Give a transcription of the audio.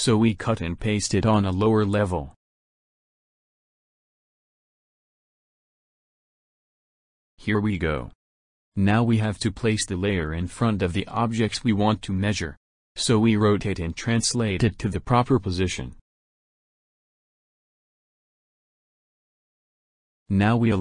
so we cut and paste it on a lower level. Here we go. Now we have to place the layer in front of the objects we want to measure, so we rotate and translate it to the proper position. Now we